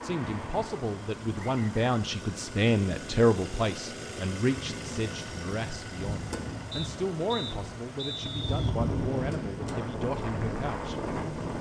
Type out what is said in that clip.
It seemed impossible that with one bound she could span that terrible place and reach the sedged morass beyond, and still more impossible that it should be done by the poor animal with heavy Dot in her pouch.